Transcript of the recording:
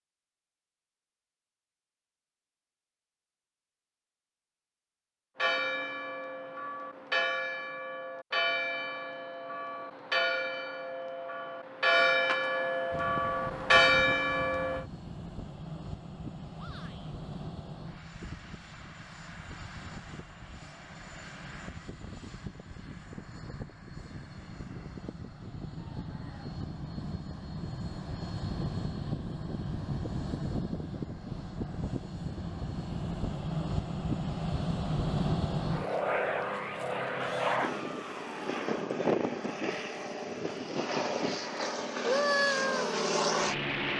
(no speech)